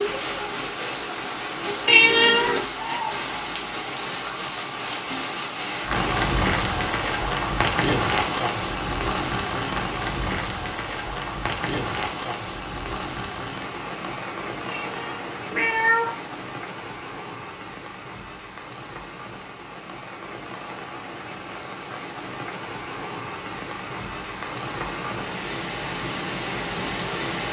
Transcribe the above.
(no speech)